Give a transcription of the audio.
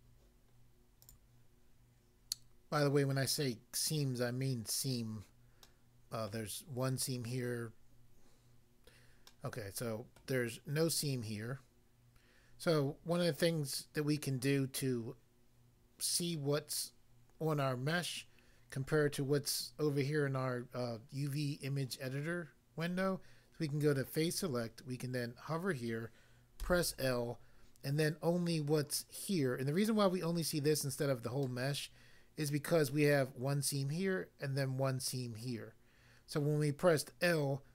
By the way, when I say seams, I mean seam. There's one seam here. Okay, so there's no seam here. So one of the things that we can do to see what's on our mesh compared to what's over here in our UV image editor window, so we can go to Phase Select. We can then hover here, press L, and then only what's here. And the reason why we only see this instead of the whole mesh is because we have one seam here and then one seam here. So when we pressed L,